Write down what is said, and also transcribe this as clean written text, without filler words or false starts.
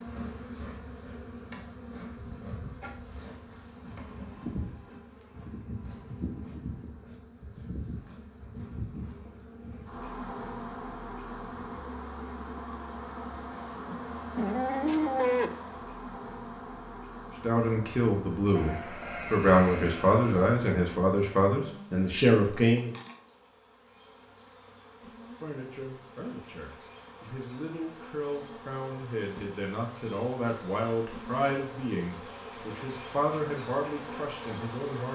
Stoughton killed the blue, for brown were his father's eyes and his father's father's. And the sheriff came. Furniture. His little curl-crowned head did there not sit all that wild pride of being which his father had hardly crushed in his own heart?